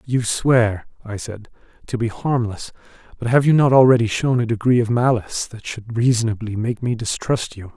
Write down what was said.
"You swear," I said, "to be harmless, but have you not already shown a degree of malice that should reasonably make me distrust you?"